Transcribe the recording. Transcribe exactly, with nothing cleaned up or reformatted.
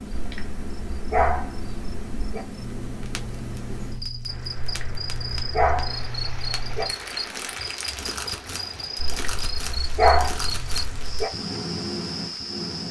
(no speech)